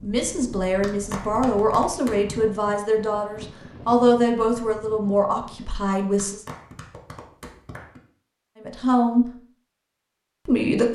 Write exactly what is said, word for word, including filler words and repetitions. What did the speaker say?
Missus Blair and Missus Barlow were also ready to advise their daughters, although they both were a little more occupied with time at home. Me, the